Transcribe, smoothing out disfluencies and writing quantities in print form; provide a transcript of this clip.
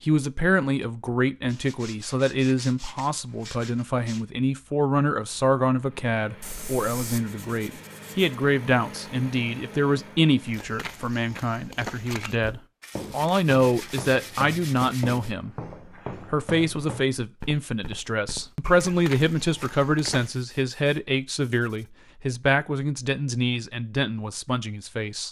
He was apparently of great antiquity, so that it is impossible to identify him with any forerunner of Sargon of Akkad or Alexander the Great. He had grave doubts, indeed, if there was any future for mankind after he was dead. All I know is that I do not know him. Her face was a face of infinite distress. Presently, the hypnotist recovered his senses, his head ached severely, his back was against Denton's knees, and Denton was sponging his face.